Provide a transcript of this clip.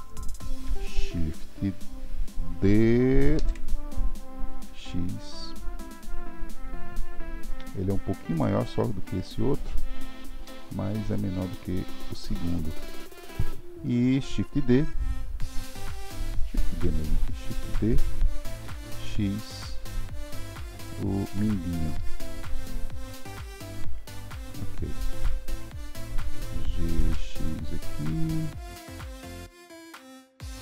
Shift D, X. Ele é um pouquinho maior só do que esse outro, mas é menor do que o segundo. E Shift D, Shift D, X, o mindinho. Ok. GX aqui.